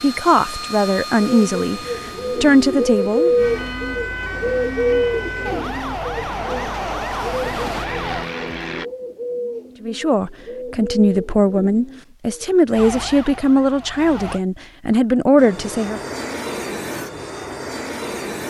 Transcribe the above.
He coughed rather uneasily, turned to the table, "To be sure," continued the poor woman, as timidly as if she had become a little child again, and had been ordered to say her